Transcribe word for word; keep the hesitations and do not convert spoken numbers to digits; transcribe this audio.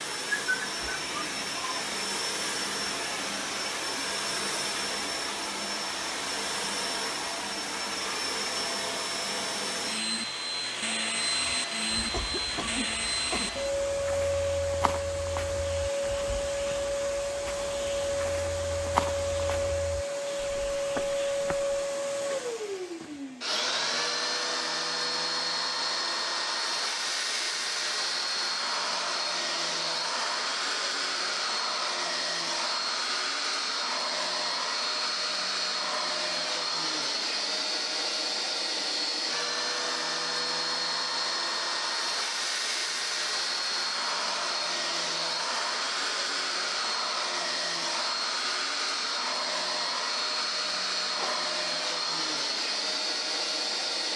(no speech)